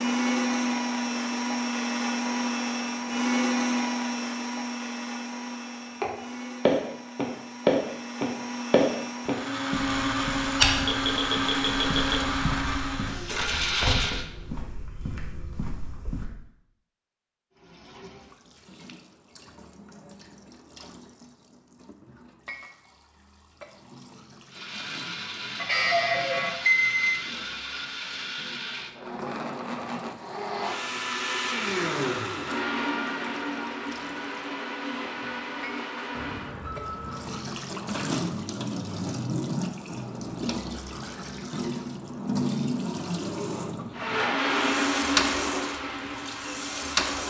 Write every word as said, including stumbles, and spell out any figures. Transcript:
(no speech)